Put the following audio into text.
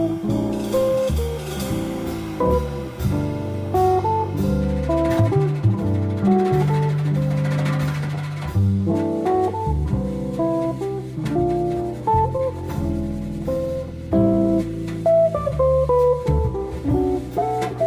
(no speech)